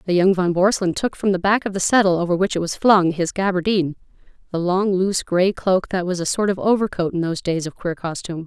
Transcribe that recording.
The young von Borselen took from the back of the settle over which it was flung his gabardine, the long, loose gray cloak that was a sort of overcoat in those days of queer costume.